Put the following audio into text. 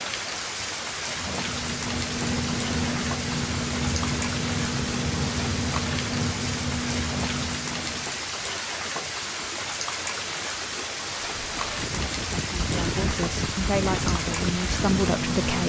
Daylight either when we stumbled up to the cave.